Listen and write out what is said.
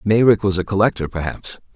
Mayrick was a collector, perhaps.